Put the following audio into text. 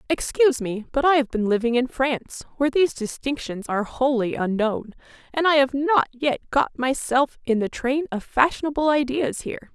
Excuse me, but I have been living in France, where these distinctions are wholly unknown, and I have not yet got myself in the train of fashionable ideas here.